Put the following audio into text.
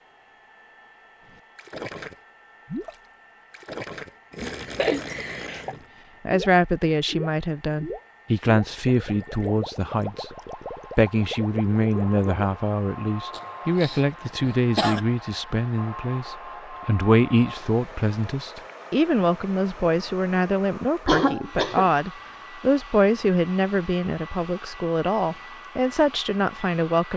As rapidly as she might have done. He glanced fearfully towards the heights, begging she would remain another half hour at least. He recollected the 2 days they agreed to spend in the place, and weigh each thought pleasantest. Even welcome those boys who were neither limp nor perky, but odd. Those boys who had never been at a public school at all, and such did not find a welcome